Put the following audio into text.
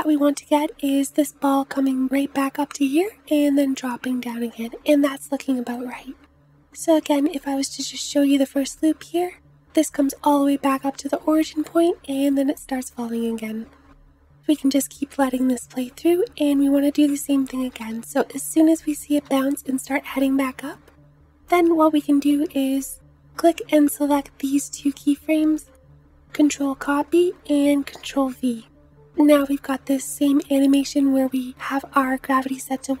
we want to get is this ball coming right back up to here and then dropping down again, and that's looking about right. So again, if I was to just show you the first loop here, this comes all the way back up to the origin point and then it starts falling again. We can just keep letting this play through, and we want to do the same thing again. So as soon as we see it bounce and start heading back up, then what we can do is click and select these two keyframes, Control Copy and Control V. Now we've got this same animation where we have our gravity set to